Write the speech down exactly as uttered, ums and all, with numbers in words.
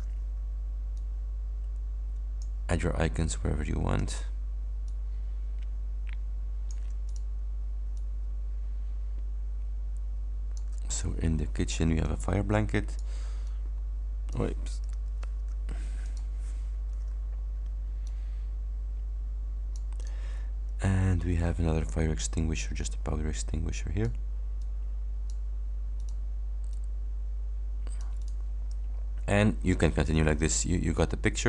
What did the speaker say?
Add your icons wherever you want. So in the kitchen we have a fire blanket. Oops. And we have another fire extinguisher, just a powder extinguisher here. And you can continue like this. You, you got the picture.